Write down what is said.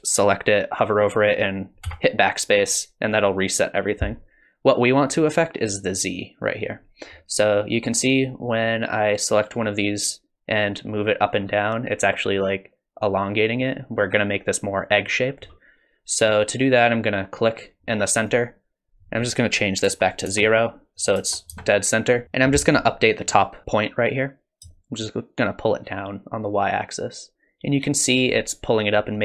select it, hover over it, and hit backspace, and that'll reset everything. What we want to affect is the Z right here. So you can see when I select one of these and move it up and down, it's actually like elongating it. We're going to make this more egg-shaped. So to do that, I'm going to click in the center. I'm just going to change this back to 0, so it's dead center. And I'm just going to update the top point right here. I'm just going to pull it down on the Y-axis. And you can see it's pulling it up and